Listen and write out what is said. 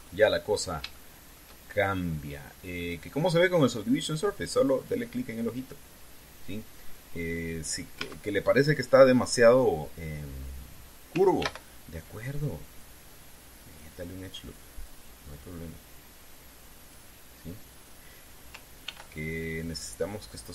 ya la cosa cambia. ¿Cómo se ve con el Subdivision Surface? Solo dele clic en el ojito, ¿sí? Sí, que le parece que está demasiado curvo. De acuerdo, dale un edge loop, no hay problema, ¿sí? Que necesitamos que esto